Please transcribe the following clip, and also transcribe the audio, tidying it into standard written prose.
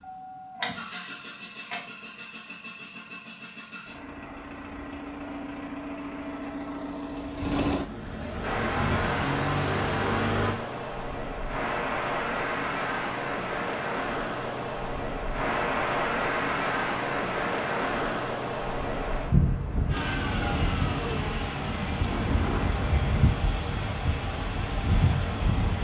(no speech)